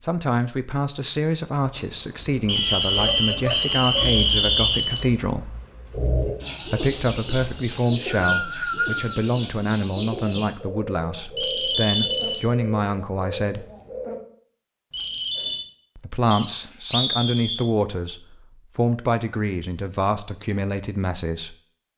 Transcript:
Sometimes we passed a series of arches succeeding each other like the majestic arcades of a Gothic cathedral. I picked up a perfectly formed shell, which had belonged to an animal not unlike the woodlouse. Then, joining my uncle, I said, "The plants, sunk underneath the waters, formed by degrees into vast accumulated masses.